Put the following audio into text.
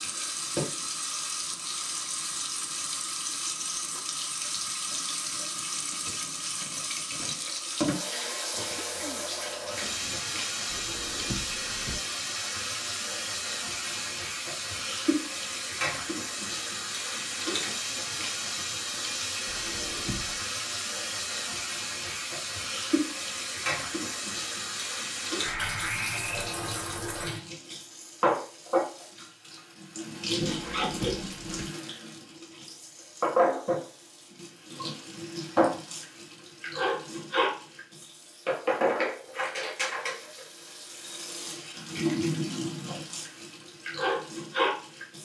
(no speech)